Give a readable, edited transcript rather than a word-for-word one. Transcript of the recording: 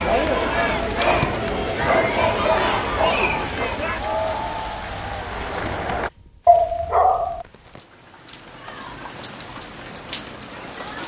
(no speech)